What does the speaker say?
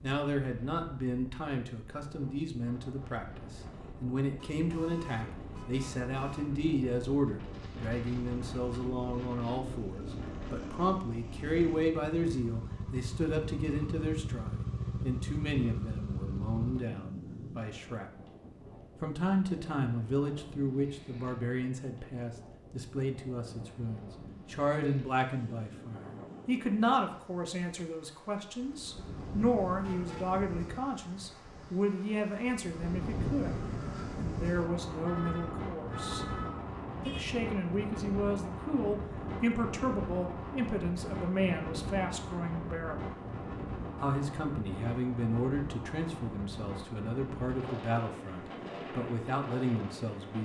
Now there had not been time to accustom these men to the practice, and when it came to an attack, they set out indeed as ordered, dragging themselves along on all fours, but promptly, carried away by their zeal, they stood up to get into their stride, and too many of them were mown down by shrapnel. From time to time, a village through which the barbarians had passed displayed to us its ruins, charred and blackened by fire. He could not, of course, answer those questions, nor, he was doggedly conscious, would he have answered them if he could. And there was no middle course. Thick, shaken, and weak as he was, the cool, imperturbable impotence of the man was fast growing unbearable. How his company, having been ordered to transfer themselves to another part of the battlefront, but without letting themselves be